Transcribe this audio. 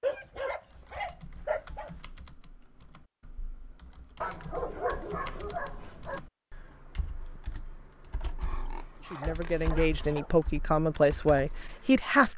She'd never get engaged in any pokey, commonplace way. He'd have